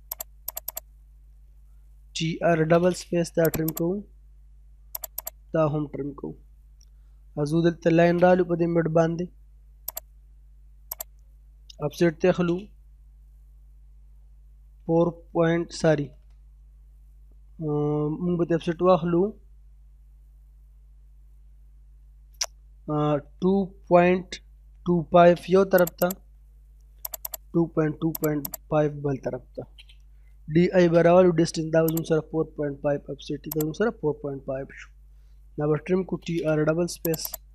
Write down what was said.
GR _ دا ټرم کوو دا هم ټرم کوو ازو دلته لاین رالو په دې مډ باندې افسیټ ته خلو 4. مونږ به افسیټ واخلو 2.25 یو طرف ته 2.2.5 بل طرف ته D I बराबर डिस्टेंस दा वजन सर 4.5 افسیټ دا وزن سره 4.5 شو دا به ټرم کو टी आर ډبل سپیس